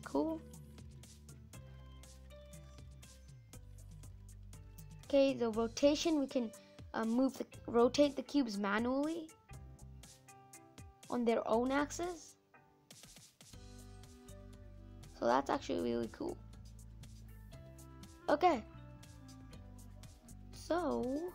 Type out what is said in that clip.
Cool. Okay, the rotation, we can rotate the cubes manually on their own axis. So that's actually really cool. Okay. So